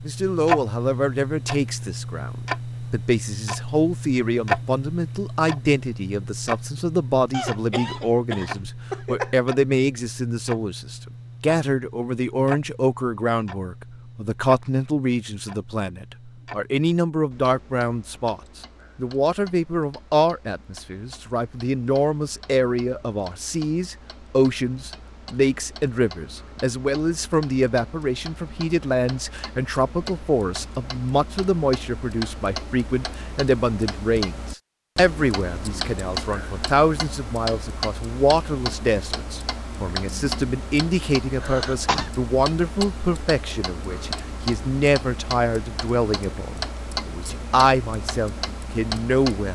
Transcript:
Mr. Lowell, however, never takes this ground, but bases his whole theory on the fundamental identity of the substance of the bodies of living organisms wherever they may exist in the solar system, scattered over the orange-ochre groundwork of the continental regions of the planet are any number of dark brown spots. The water vapor of our atmospheres derived from the enormous area of our seas, oceans, lakes, and rivers, as well as from the evaporation from heated lands and tropical forests of much of the moisture produced by frequent and abundant rains. Everywhere these canals run for thousands of miles across waterless deserts, forming a system and indicating a purpose, the wonderful perfection of which he is never tired of dwelling upon, which I myself can nowhere